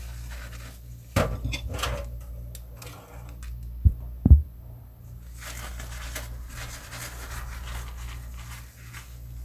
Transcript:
(no speech)